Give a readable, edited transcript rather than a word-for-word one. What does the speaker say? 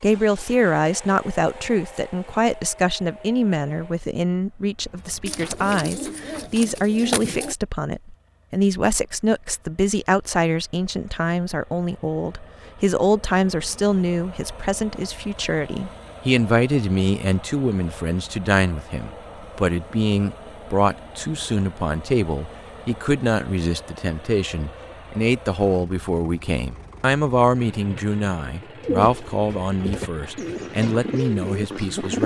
Gabriel theorized, not without truth, that in quiet discussion of any matter within reach of the speaker's eyes, these are usually fixed upon it. And these Wessex nooks, the busy outsider's ancient times, are only old. His old times are still new, his present is futurity. He invited me and 2 women friends to dine with him, but it being brought too soon upon table, he could not resist the temptation, and ate the whole before we came. The time of our meeting drew nigh. Ralph called on me first, and let me know his piece was ready.